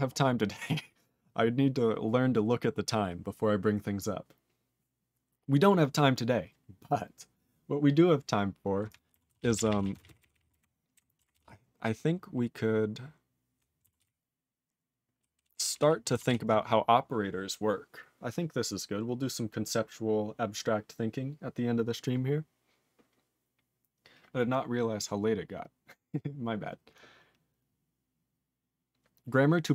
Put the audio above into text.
have time today. I need to learn to look at the time before I bring things up. We don't have time today, but what we do have time for is, I think we could start to think about how operators work. I think this is good. We'll do some conceptual, abstract thinking at the end of the stream here. I did not realize how late it got. My bad. Grammar